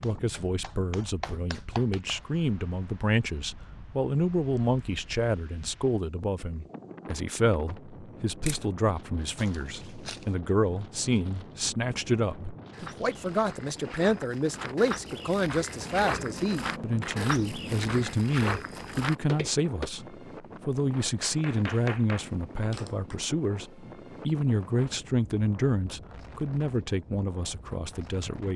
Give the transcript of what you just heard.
Ruckus-voiced birds of brilliant plumage screamed among the branches, while innumerable monkeys chattered and scolded above him. As he fell, his pistol dropped from his fingers, and the girl, seeing, snatched it up. I quite forgot that Mr. Panther and Mr. Lynx could climb just as fast as he. But to you, as it is to me, that you cannot save us. For though you succeed in dragging us from the path of our pursuers, even your great strength and endurance could never take one of us across the desert waste.